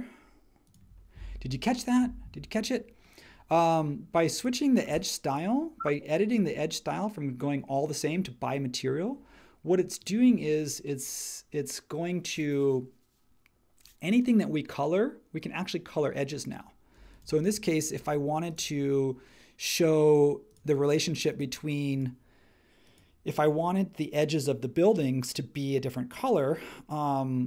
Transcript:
Did you catch that? Did you catch it? By switching the edge style, by editing the edge style from going all the same to by material, what it's doing is it's going to, anything that we color, we can actually color edges now. So in this case, if I wanted to show the relationship between, if I wanted the edges of the buildings to be a different color,